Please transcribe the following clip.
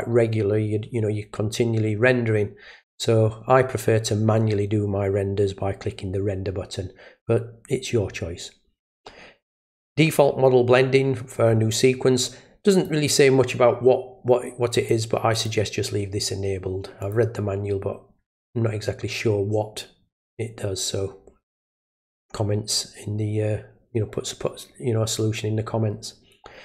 regularly, you're continually rendering. So I prefer to manually do my renders by clicking the render button, but it's your choice. Default model blending for a new sequence doesn't really say much about what it is, but I suggest just leave this enabled. I've read the manual, but I'm not exactly sure what it does. So comments in the put a solution in the comments.